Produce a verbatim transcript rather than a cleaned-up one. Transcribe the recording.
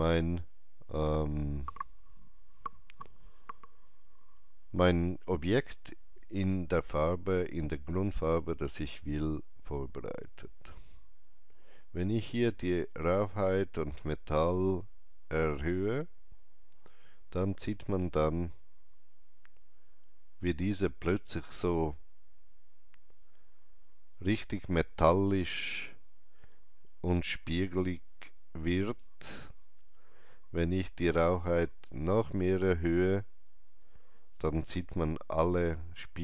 mein ähm, mein Objekt in der Farbe, in der Grundfarbe, das ich will, vorbereitet. Wenn ich hier die Rauheit und Metall erhöhe, dann sieht man dann, wie diese plötzlich so richtig metallisch und spiegelig wird. Wenn ich die Rauheit noch mehr erhöhe, dann sieht man alle Spiegel